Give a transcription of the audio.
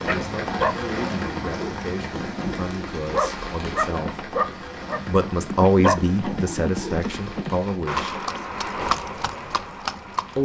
is not operating the gratification coming to us of itself, but must always be the satisfaction of our wish.